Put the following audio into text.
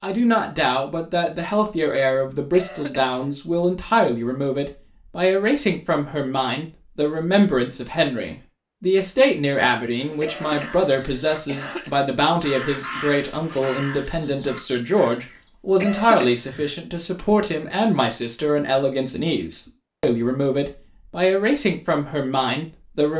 I do not doubt but that the healthier air of the Bristol Downs will entirely remove it, by erasing from her mind the remembrance of Henry. The estate near Aberdeen, which my brother possesses by the bounty of his great uncle independent of Sir George, was entirely sufficient to support him and my sister in elegance and ease. Remove it, by erasing from her mind the